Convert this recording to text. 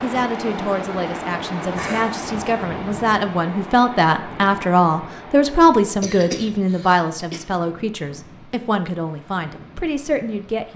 His attitude towards the latest actions of His Majesty's government was that of one who felt that, after all, there was probably some good even in the vilest of his fellow creatures, if one could only find him. "Pretty certain you'd get